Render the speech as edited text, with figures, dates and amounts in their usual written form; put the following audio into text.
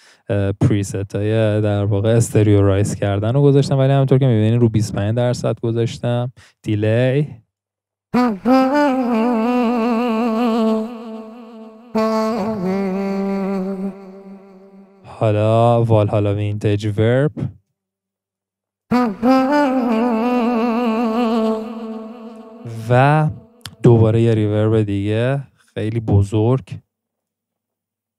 پریستای در واقع استریورایز کردن رو گذاشتم، ولی همونطور که می‌بینین رو 25% گذاشتم دیلی. حالا والهالا وینتیج ورب، و دوباره یه ریورب دیگه خیلی بزرگ.